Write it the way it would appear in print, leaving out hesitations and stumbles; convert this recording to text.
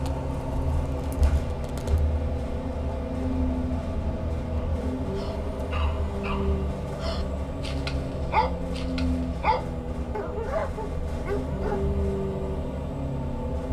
(no speech)